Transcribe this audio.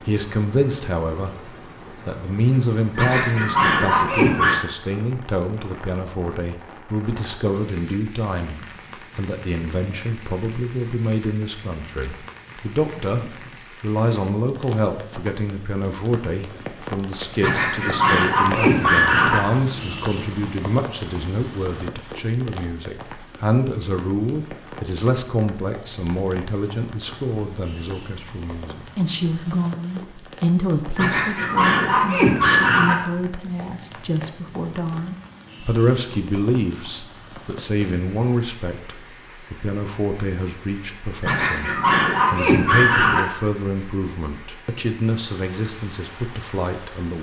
He is convinced, however, that the means of imparting his capacity for sustaining tone to the pianoforte will be discovered in due time, and that the invention probably will be made in this country. The Doctor relies on local help for getting the pianoforte from the skid to the stage and back again. Brahms has contributed much that is noteworthy to chamber music, and as a rule it is less complex and more intelligently scored than his orchestral music. And she was gone into a peaceful sleep from which she easily passed just before dawn. Paderewski believes that save in one respect, the pianoforte has reached perfection and is incapable of further improvement. The wretchedness of existence is put to flight and the